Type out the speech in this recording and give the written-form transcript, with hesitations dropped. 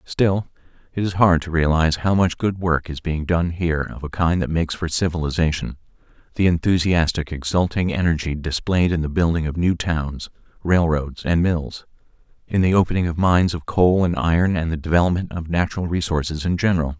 Still, it is hard to realize how much good work is being done here of a kind that makes for civilization. The enthusiastic, exulting energy displayed in the building of new towns, railroads, and mills, in the opening of mines of coal and iron, and the development of natural resources in general,